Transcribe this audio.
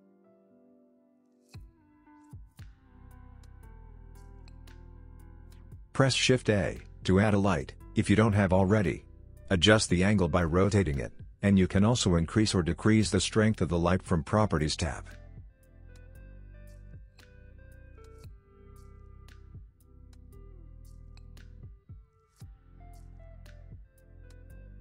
Press Shift-A to add a light, if you don't have already. Adjust the angle by rotating it, and you can also increase or decrease the strength of the light from Properties tab.